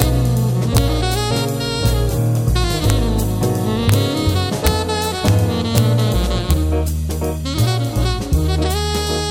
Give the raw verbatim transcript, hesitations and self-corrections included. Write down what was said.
(no speech)